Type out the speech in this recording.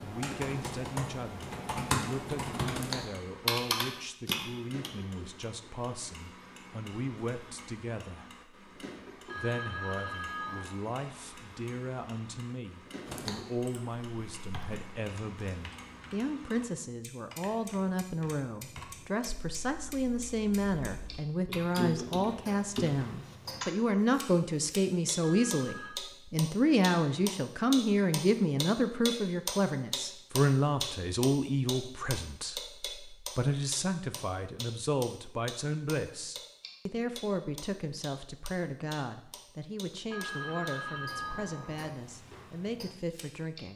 We gazed at each other, looked at the green meadow o'er which the cool evening was just passing, and we wept together. Then, however, was life dearer unto me than all my wisdom had ever been. The young princesses were all drawn up in a row, dressed precisely in the same manner, and with their eyes all cast down. But you are not going to escape me so easily. In 3 hours you shall come here and give me another proof of your cleverness. For in laughter is all evil present, but it is sanctified and absolved by its own bliss. He therefore betook himself to prayer to God, that he would change the water from its present badness, and make it fit for drinking.